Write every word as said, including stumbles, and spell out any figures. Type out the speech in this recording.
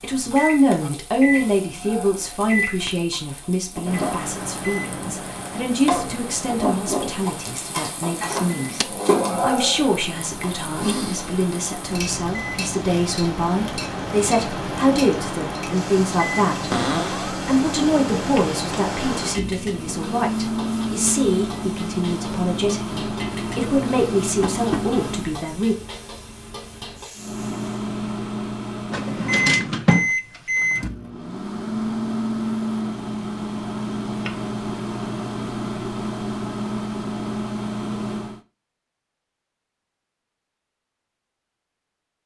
It was well known that only Lady Theobald's fine appreciation of Miss Belinda Bassett's feelings had induced her to extend her hospitalities to that neighbour's niece. "I'm sure she has a good heart," Miss Belinda said to herself as the days went by. They said, "How do?" to them, and things like that. And what annoyed the boys was that Peter seemed to think this all right. "You see," he continued apologetically, "it would make me seem so odd to be their rude."